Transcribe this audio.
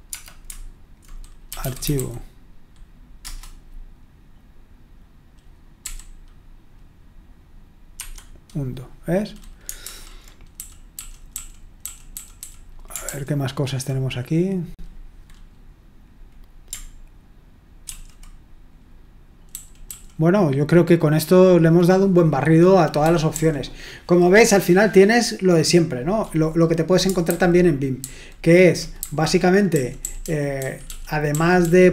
archivo, punto, ¿ves? A ver qué más cosas tenemos aquí. Bueno, yo creo que con esto le hemos dado un buen barrido a todas las opciones. Como ves, al final tienes lo de siempre, ¿no? Lo que te puedes encontrar también en BIM, que es básicamente, además de